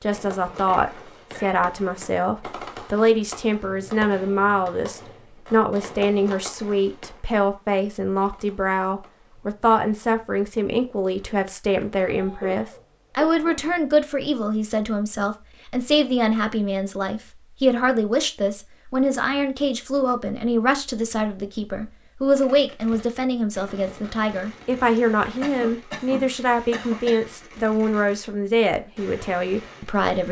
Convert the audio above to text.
"Just as I thought," said I to myself. "The lady's temper is none of the mildest, notwithstanding her sweet, pale face and lofty brow, where thought and suffering seem equally to have stamped their impress." "I would return good for evil," he said to himself, "and save the unhappy man's life." He had hardly wished this, when his iron cage flew open, and he rushed to the side of the keeper, who was awake and was defending himself against the tiger. "If I hear not him, neither should I be convinced though one rose from the dead," he would tell you. Pride